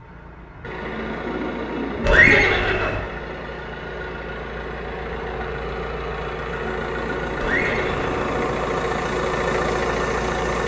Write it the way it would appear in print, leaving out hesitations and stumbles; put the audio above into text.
(no speech)